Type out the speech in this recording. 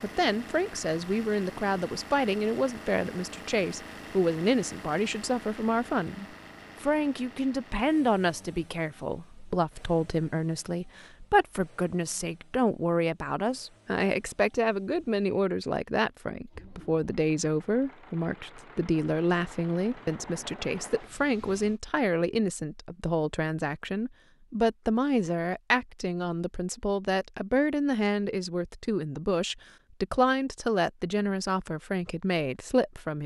But then Frank says we were in the crowd that was fighting, and it wasn't fair that Mr. Chase, who was an innocent party, should suffer from our fun. Frank, you can depend on us to be careful, Bluff told him earnestly. But for goodness sake, don't worry about us. I expect to have a good many orders like that, Frank, before the day's over, remarked the dealer laughingly, against Mr. Chase that Frank was entirely innocent of the whole transaction, but the miser, acting on the principle that a bird in the hand is worth two in the bush, declined to let the generous offer Frank had made slip from